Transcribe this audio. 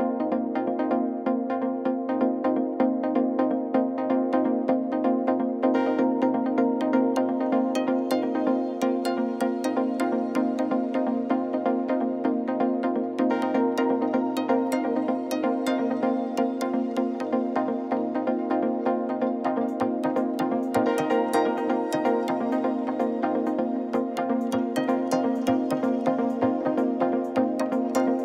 (no speech)